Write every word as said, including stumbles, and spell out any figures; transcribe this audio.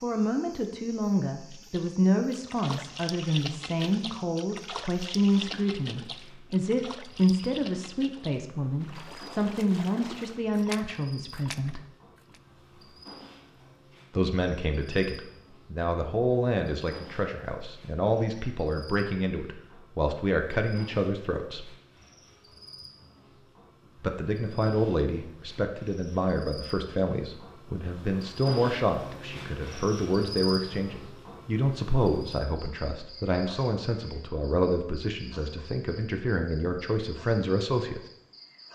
For a moment or two longer, there was no response other than the same cold, questioning scrutiny, as if, instead of a sweet-faced woman, something monstrously unnatural was present. Those men came to take it. Now the whole land is like a treasure house, and all these people are breaking into it, whilst we are cutting each other's throats. But the dignified old lady, respected and admired by the first families, would have been still more shocked if she could have heard the words they were exchanging. You don't suppose, I hope and trust, that I am so insensible to our relative positions as to think of interfering in your choice of friends or associates.